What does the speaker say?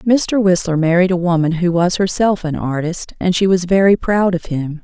Mr. Whistler married a woman who was herself an artist, and she was very proud of him.